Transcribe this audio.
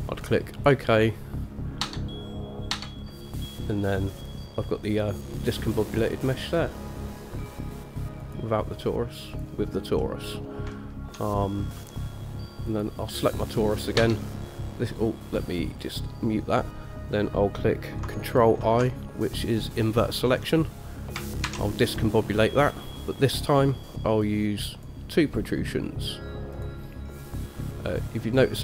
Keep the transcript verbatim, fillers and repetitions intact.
I'd click OK, and then I've got the uh, discombobulated mesh there, without the torus, with the torus. Um, and then I'll select my torus again. This, oh, let me just mute that. Then I'll click Control I, which is invert selection. I'll discombobulate that, but this time I'll use two protrusions. Uh, if you notice